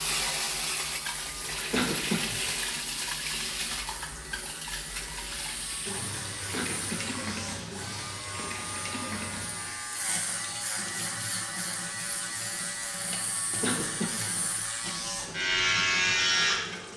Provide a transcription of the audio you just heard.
(no speech)